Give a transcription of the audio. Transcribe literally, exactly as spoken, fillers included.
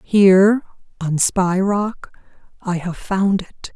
Here, on Spy Rock, I have found it.